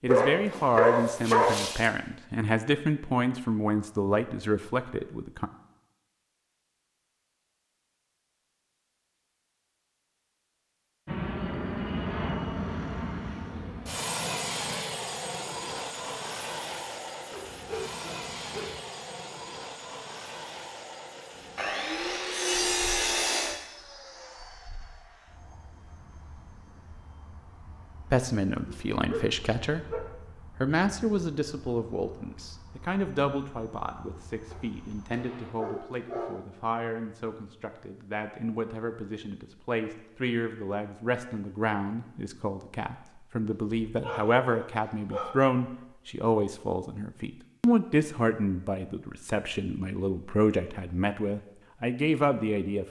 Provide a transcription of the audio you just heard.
It is very hard and semi-transparent, and has different points from whence the light is reflected with the Specimen of the feline fish catcher. Her master was a disciple of Walton's, a kind of double tripod with 6 feet intended to hold a plate before the fire and so constructed that in whatever position it is placed, 3 of the legs rest on the ground, is called a cat, from the belief that however a cat may be thrown, she always falls on her feet. Somewhat disheartened by the reception my little project had met with, I gave up the idea